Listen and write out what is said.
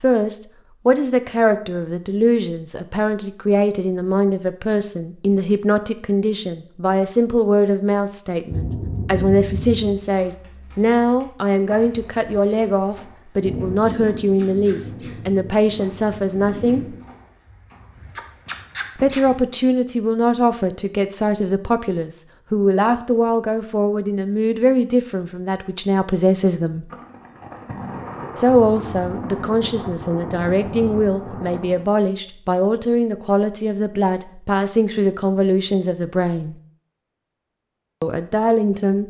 First, what is the character of the delusions apparently created in the mind of a person in the hypnotic condition by a simple word-of-mouth statement, as when the physician says, "Now I am going to cut your leg off, but it will not hurt you in the least," and the patient suffers nothing? Better opportunity will not offer to get sight of the populace, who will after a while go forward in a mood very different from that which now possesses them. So also, the consciousness and the directing will may be abolished by altering the quality of the blood passing through the convolutions of the brain. At Darlington,